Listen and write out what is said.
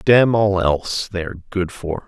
Damn all else they're good for.